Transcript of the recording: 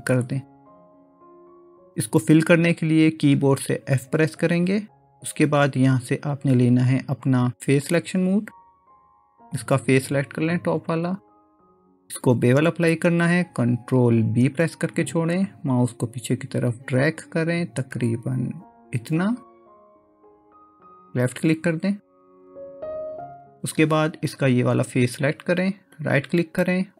कर दें। इसको फिल करने के लिए कीबोर्ड से F प्रेस करेंगे। उसके बाद यहाँ से आपने लेना है अपना फेस सिलेक्शन मोड। इसका फेस सेलेक्ट कर लें टॉप वाला। इसको बेवल अप्लाई करना है, कंट्रोल B प्रेस करके छोड़ें, माउस को पीछे की तरफ ड्रैग करें तकरीबन इतना, लेफ्ट क्लिक कर दें। उसके बाद इसका ये वाला फेस सेलेक्ट करें, राइट क्लिक करें